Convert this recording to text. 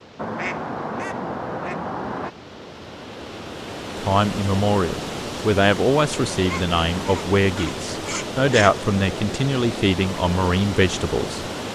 Time immemorial, where they have always received the name of weregeese, no doubt from their continually feeding on marine vegetables.